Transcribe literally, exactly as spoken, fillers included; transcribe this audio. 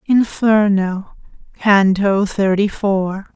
Inferno, Canto thirty-four.